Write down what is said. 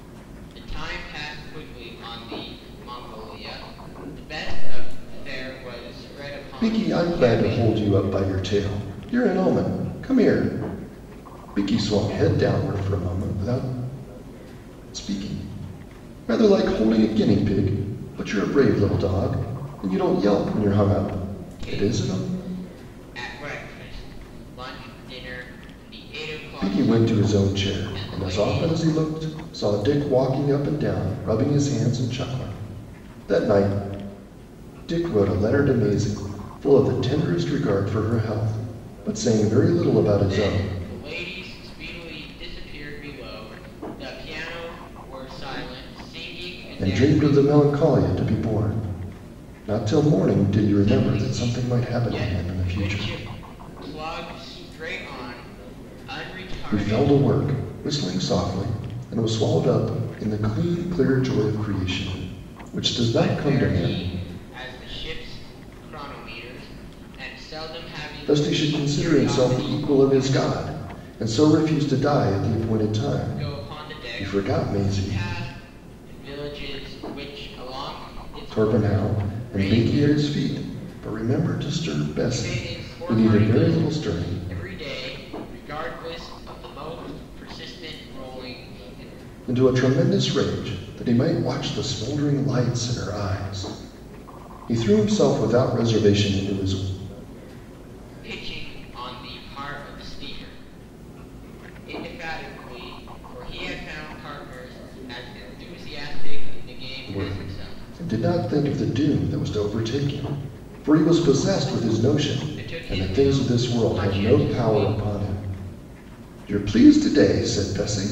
The time passed quickly on the Mongolia. The best affair was spread upon... Beaky, I'm glad to hold you up by your tail. You're an omen. Come here. Beaky swung head downward for a moment without speaking. Rather like holding a guinea pig, but you're a brave little dog, and you don't yelp when you're hung up. It is an omen. At breakfast, lunch, dinner, the 8 o'clock... Beaky went to his own chair, and as often as he looked, saw Dick walking up and down, rubbing his hands and chuckling. That night, Dick wrote a letter to Maisie, full of the tenderest regard for her health, but saying very little about his own. The ladies speedily disappeared below. The piano were silent, singing and dreamed of the Melancholia to be born. Not till morning did he remember that something might happen to him in the future. He fell to work, whistling softly, and was swallowed up in the clean, clear joy of creation, which does not come to him, lest he should consider himself the equal of his God, and so refuse to die at the appointed time. He forgot Maisie, Torpenhow, and Beaky at his feet, but remembered to stir Bessie, who needed very little stirring. Into a tremendous rage that he might watch the smoldering lights in her eyes. He threw himself without reservation into his pitching on the part of the steamer. Indefatigably, for he had found partners as enthusiastic in the game as himself. And did not think of the doom that was to overtake him, for he was possessed with his notion, and the things of this world had no power upon him. "You're pleased today," said Bessie.